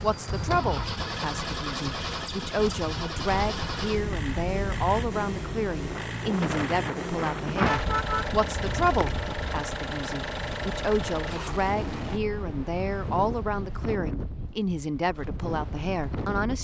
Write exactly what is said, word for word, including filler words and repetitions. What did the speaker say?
"What's the trouble?" asked the beauty, which Ojo had dragged here and there all around the clearing in his endeavor to pull out the hair. "What's the trouble?" asked the beauty, which Ojo had dragged here and there all around the clearing in his endeavor to pull out the hair.